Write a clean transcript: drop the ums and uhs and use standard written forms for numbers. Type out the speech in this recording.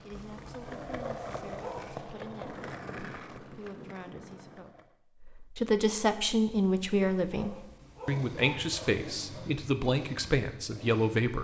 It is not so often necessary to put an end to look around as he spoke, to the deception in which we are living. With anxious face into the blank expanse of yellow vapor.